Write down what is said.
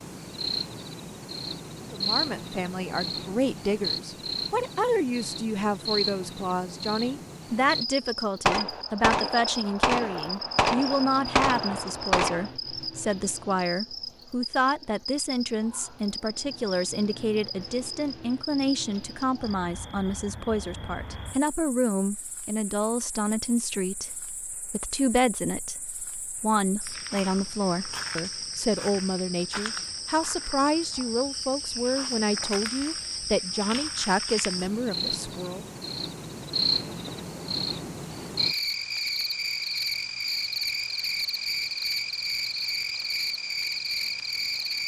The marmot family are great diggers. What other use do you have for those claws, Johnny? That difficulty about the fetching and carrying you will not have, Mrs. Poyser, said the squire, who thought that this entrance into particulars indicated a distant inclination to compromise on Mrs. Poyser's part. An upper room in a dull Stoniton street, with 2 beds in it, one laid on the floor, said Old Mother Nature. How surprised you little folks were when I told you that Johnny Chuck is a member of the squirrel.